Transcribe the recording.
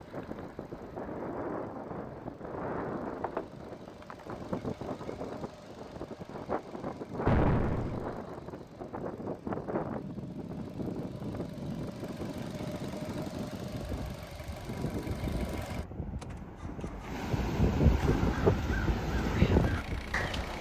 (no speech)